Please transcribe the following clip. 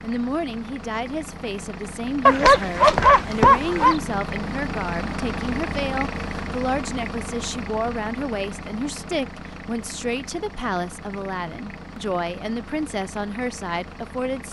In the morning he dyed his face of the same hue as her, and arraying himself in her garb, taking her veil, the large necklaces she wore around her waist, and her stick, went straight to the palace of Aladdin. Joy, and the princess on her side, afforded